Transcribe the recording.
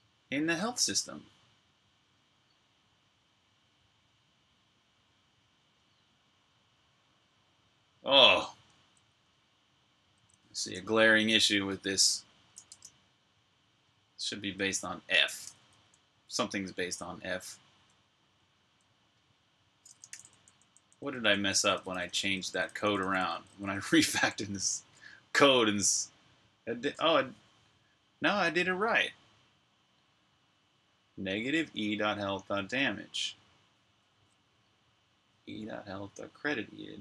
in the health system. Oh, I see a glaring issue with this. It should be based on F. Something's based on F. What did I mess up when I changed that code around? When I refactored this code and no, I did it right. Negative e.health.damage. e.health.credited